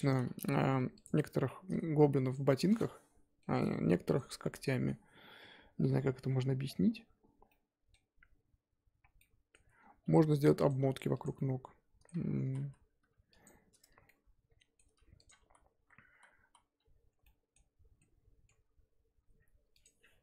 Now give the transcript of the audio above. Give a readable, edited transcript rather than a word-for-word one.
некоторых гоблинов в ботинках, а некоторых с когтями. Не знаю, как это можно объяснить. Можно сделать обмотки вокруг ног.